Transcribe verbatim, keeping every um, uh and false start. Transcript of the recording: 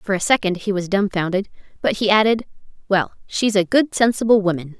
For a second he was dumbfounded, but he added, "Well, she's a good, sensible woman."